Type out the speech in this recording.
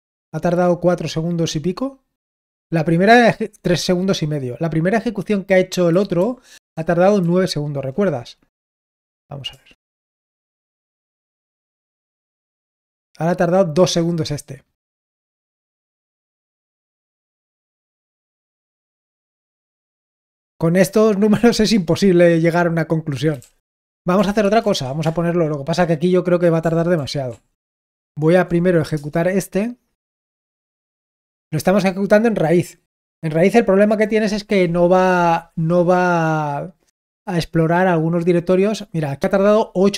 Ha tardado 4 segundos y pico. La primera, 3 segundos y medio. La primera ejecución que ha hecho el otro ha tardado 9 segundos, ¿recuerdas? Vamos a ver. Ahora ha tardado 2 segundos este. Con estos números es imposible llegar a una conclusión. Vamos a hacer otra cosa. Vamos a ponerlo. Lo que pasa es que aquí yo creo que va a tardar demasiado. Voy a primero ejecutar este. Lo estamos ejecutando en raíz. En raíz el problema que tienes es que no va a explorar algunos directorios. Mira, aquí ha tardado 8